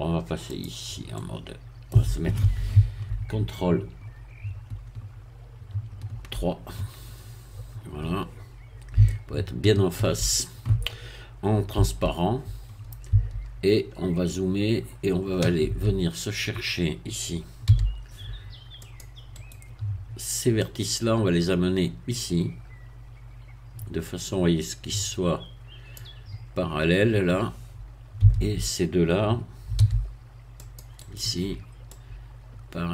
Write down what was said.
On va passer ici en mode, on va se mettre CTRL 3, voilà, pour être bien en face, en transparent, et on va zoomer et on va aller venir se chercher ici. Ces vertices là, on va les amener ici, de façon, vous voyez, ce qui soit parallèle là, et ces deux là, ici,